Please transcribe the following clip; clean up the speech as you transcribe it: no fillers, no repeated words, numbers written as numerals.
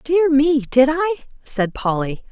"Dear me, did I?" said Polly.